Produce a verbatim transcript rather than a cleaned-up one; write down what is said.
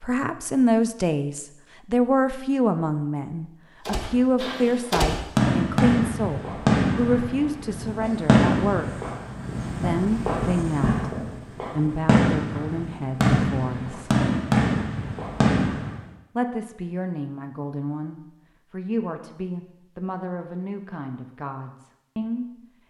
Perhaps in those days there were a few among men, a few of clear sight and clean soul, who refused to surrender at word. Then they knelt and bowed their golden head before us. Let this be your name, my golden one, for you are to be the mother of a new kind of gods. King,